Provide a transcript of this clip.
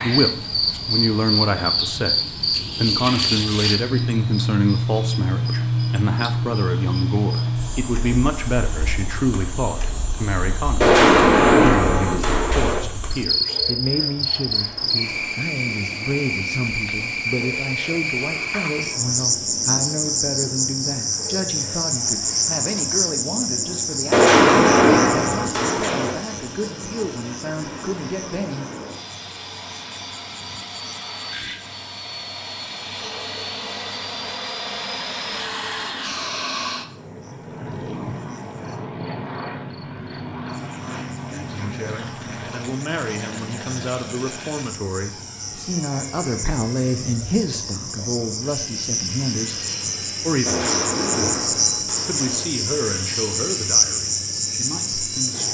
You will, when you learn what I have to say." Then Coniston related everything concerning the false marriage, and the half-brother of young Gore. It would be much better, as she truly thought, to marry Coniston, even though he was the poorest of peers. It made me shiver, because I ain't as brave as some people, but if I showed the white feathers, well, I knowed better than do that. Judge, he thought he could have any girl he wanted just for the act. He dropped his head on back a good deal when he found he couldn't get Benny. Jerry, and will marry him when he comes out of the reformatory. Seen our other pal lay in his stock of old rusty second-handers. Or even Miss Clear. Could we see her and show her the diary? She might think